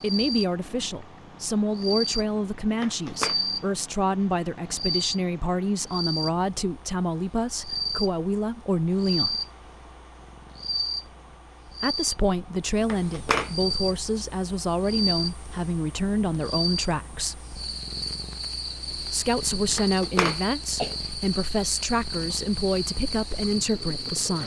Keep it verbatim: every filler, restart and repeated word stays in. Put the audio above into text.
It may be artificial, some old war trail of the Comanches, erst trodden by their expeditionary parties on the maraud to Tamaulipas, Coahuila, or New Leon. At this point, the trail ended, both horses, as was already known, having returned on their own tracks. Scouts were sent out in advance, and professed trackers employed to pick up and interpret the sign.